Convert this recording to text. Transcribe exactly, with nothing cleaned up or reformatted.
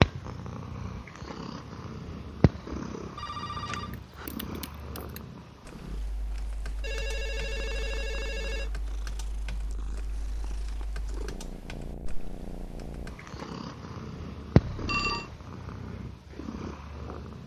(no speech)